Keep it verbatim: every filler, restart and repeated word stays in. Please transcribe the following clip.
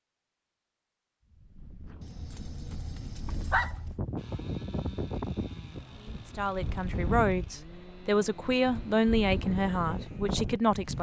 Starlit country roads, there was a queer, lonely ache in her heart which she could not explain.